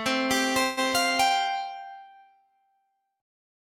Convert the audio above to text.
(no speech)